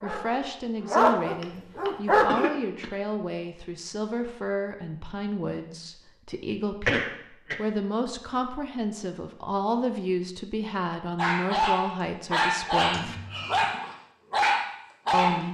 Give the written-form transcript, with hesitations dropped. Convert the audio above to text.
Refreshed and exhilarated, you follow your trail way through silver fir and pine woods to Eagle Peak, where the most comprehensive of all the views to be had on the North Wall Heights are displayed.